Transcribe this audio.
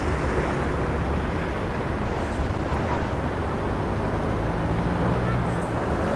(no speech)